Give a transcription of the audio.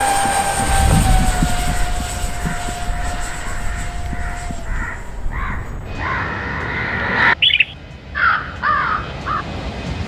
(no speech)